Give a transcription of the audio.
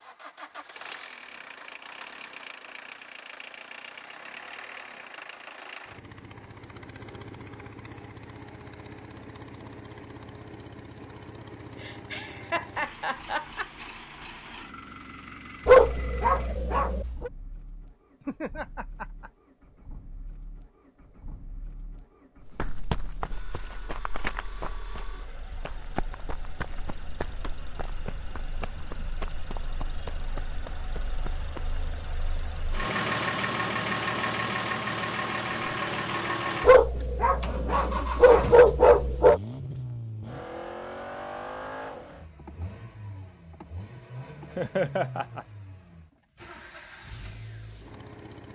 (no speech)